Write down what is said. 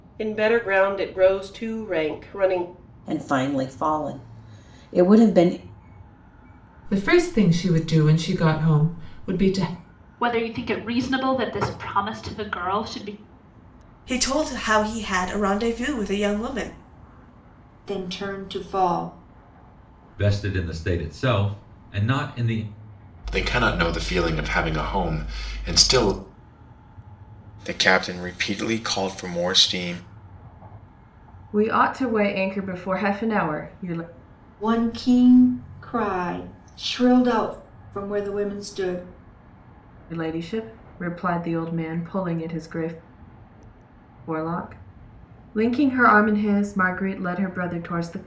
In better ground it grows too rank, running and finally fallen. It would have been... The first thing she would do when she got home would be to... Whether you think it reasonable that this promise to the girl should be... He told how he had a rendezvous with a young woman. Then turned to fall. Vested in the state itself, and not in the... They cannot know the feeling of having a home, and still... The captain repeatedly called for more steam. We ought to weigh anchor before half an hour. One keen cry shrilled out from where the women stood. Your ladyship, replied the old man, pulling at his grey forelock. Linking her arm in his, Marguerite led her brother towards the